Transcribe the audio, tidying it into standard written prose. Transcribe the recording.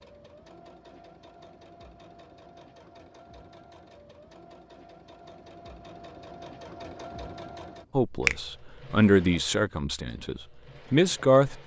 Hopeless. Under these circumstances, Miss Garth